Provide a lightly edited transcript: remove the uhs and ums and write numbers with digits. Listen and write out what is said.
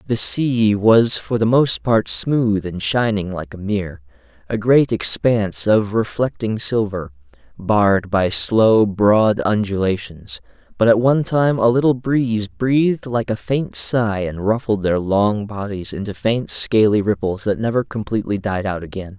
The sea was for the most part smooth and shining like a mirror, a great expanse of reflecting silver, barred by slow, broad undulations, but at one time a little breeze breathed like a faint sigh and ruffled their long bodies into faint, scaly ripples that never completely died out again.